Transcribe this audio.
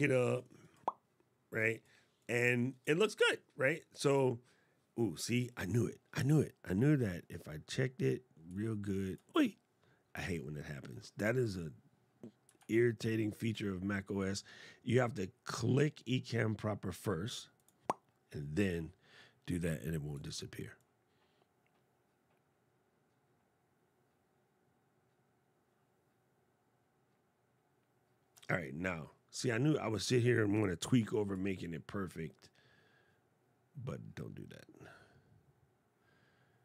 Get up, right? And it looks good, right? So, ooh, see, I knew it. I knew that if I checked it real good, wait, I hate when that happens. That is a irritating feature of macOS. You have to click Ecamm Proper first and then do that, and it won't disappear. All right, now, see, I knew I would sit here and want to tweak over making it perfect, but don't do that.